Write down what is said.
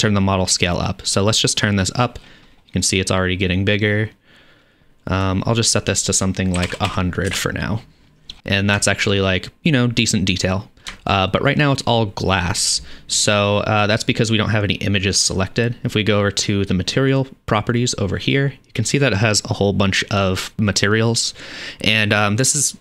turn the model scale up. So let's just turn this up. You can see it's already getting bigger. I'll just set this to something like 100 for now. And that's actually like, you know, decent detail. But right now it's all glass. So that's because we don't have any images selected. If we go over to the material properties over here, you can see that it has a whole bunch of materials. And this is